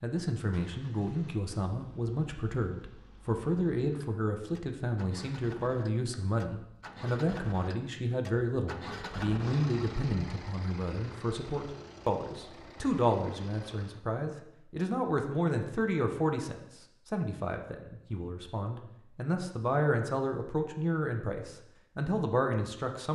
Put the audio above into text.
At this information, Go-Inkyo-sama was much perturbed, for further aid for her afflicted family seemed to require the use of money, and of that commodity she had very little, being mainly dependent upon her brother for support. $2, you answer in surprise. It is not worth more than 30 or 40 cents. 75 then, he will respond, and thus the buyer and seller approach nearer in price, until the bargain is struck somewhere